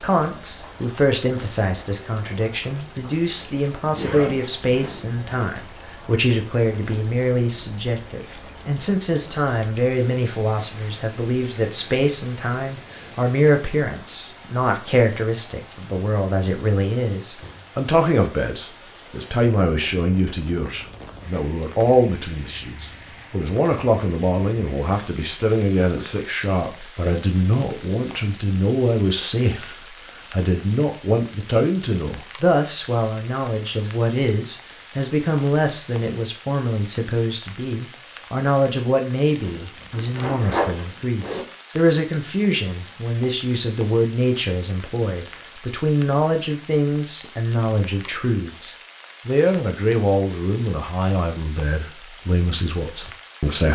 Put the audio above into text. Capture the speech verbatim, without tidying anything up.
Kant, who first emphasized this contradiction, deduced the impossibility of space and time, which he declared to be merely subjective. And since his time, very many philosophers have believed that space and time are mere appearance, not characteristic of the world as it really is. And talking of beds, it's time I was showing you to yours, that we were all between the sheets. It was one o'clock in the morning and we'll have to be stirring again at six sharp, but I did not want him to know I was safe. I did not want the town to know. Thus, while our knowledge of what is has become less than it was formerly supposed to be, our knowledge of what may be is enormously increased. There is a confusion, when this use of the word nature is employed, between knowledge of things and knowledge of truths. There, in a grey-walled room with a high iron bed, lay Missus Watson.